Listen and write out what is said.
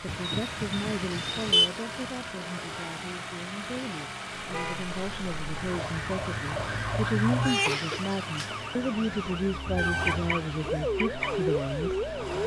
The congestive migraine followed adopted operations societies during daily, and the compulsion of the proposed necessity, which is nothing but a madness. The beauty produced by this desire was a great gift to the ones